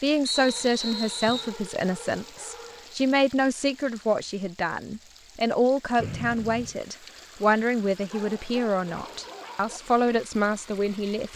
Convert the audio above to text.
being so certain herself of his innocence. She made no secret of what she had done, and all Coketown waited, wondering whether he would appear or not. House followed its master when he left,